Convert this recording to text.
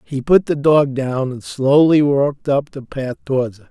He put the dog down and slowly walked up the path towards her.